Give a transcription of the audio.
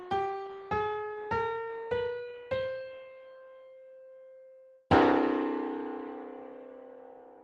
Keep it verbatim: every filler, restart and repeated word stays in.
(no speech)